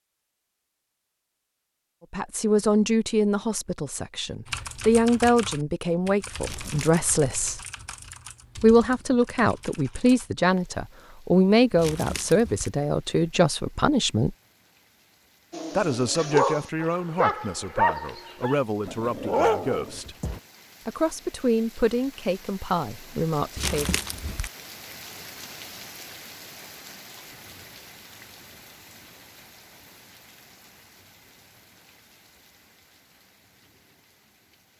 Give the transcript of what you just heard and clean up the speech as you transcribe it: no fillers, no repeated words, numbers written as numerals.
While Patsy was on duty in the hospital section, the young Belgian became wakeful and restless. We will have to look out that we please the janitor, or we may go without service a day or two just for punishment. That is a subject after your own heart, Messer Pyro, a revel interrupted by a ghost. A cross between pudding, cake and pie, remarked Katie.